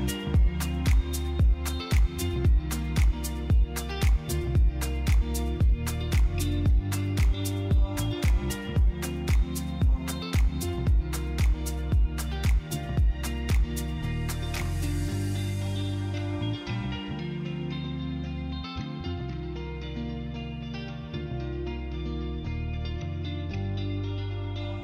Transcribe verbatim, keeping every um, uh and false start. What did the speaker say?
(no speech)